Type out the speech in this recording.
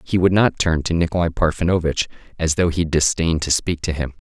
He would not turn to Nikolai Parfenovitch as though he disdained to speak to him.